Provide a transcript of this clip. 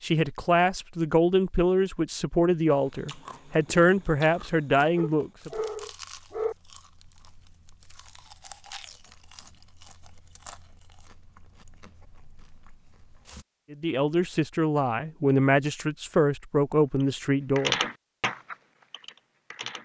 She had clasped the golden pillars which supported the altar, had turned perhaps her dying looks. Did the elder sister lie when the magistrates first broke open the street door?